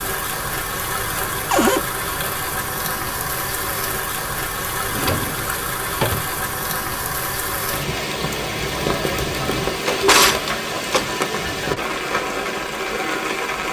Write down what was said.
(no speech)